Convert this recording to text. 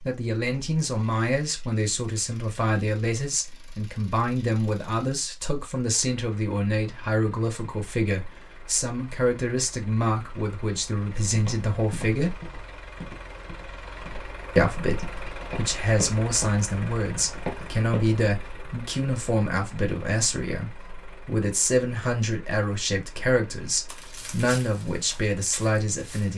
that the Atlanteans or Mayas, when they sought to simplify their letters and combine them with others, took from the center of the ornate hieroglyphical figure some characteristic mark with which they represented the whole figure? The alphabet, which has more signs than words, cannot be the cuneiform alphabet of Assyria, with its 700 arrow-shaped characters, none of which bear the slightest affinity